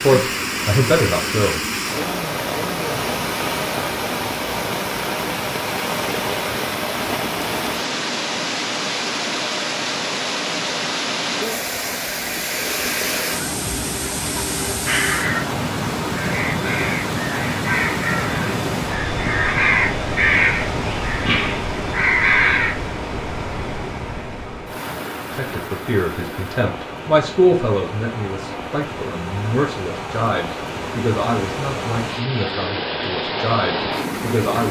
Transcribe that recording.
Well, I think better not go. For fear of his contempt, my schoolfellows met me with spiteful and merciless jibes because I was not like any of them.